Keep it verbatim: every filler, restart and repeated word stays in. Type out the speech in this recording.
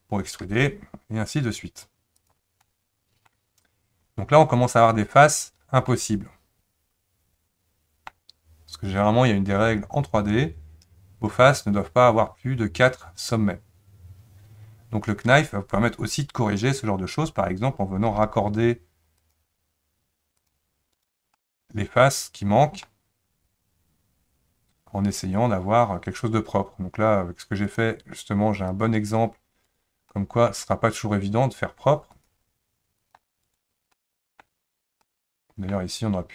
pour extruder, et ainsi de suite. Donc là, on commence à avoir des faces impossibles. Parce que généralement, il y a une des règles en trois D. Vos faces ne doivent pas avoir plus de quatre sommets. Donc le knife va vous permettre aussi de corriger ce genre de choses, par exemple en venant raccorder les faces qui manquent, en essayant d'avoir quelque chose de propre. Donc là, avec ce que j'ai fait, justement, j'ai un bon exemple, comme quoi ce ne sera pas toujours évident de faire propre. D'ailleurs, ici, on aurait pu